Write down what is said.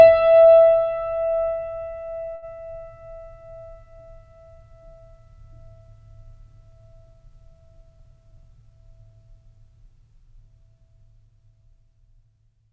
(no speech)